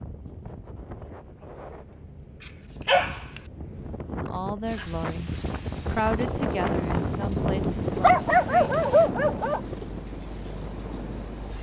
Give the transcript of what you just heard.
in all their glory, crowded together in some places like a tree.